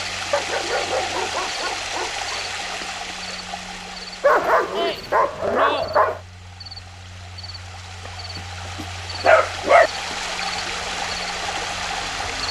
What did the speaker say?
Hey, bro.